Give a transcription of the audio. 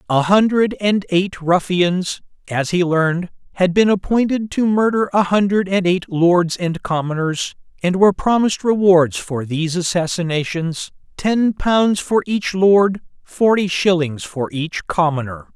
108 ruffians, as he learned, had been appointed to murder 108 lords and commoners, and were promised rewards for these assassinations, £10 for each lord, 40 shillings for each commoner.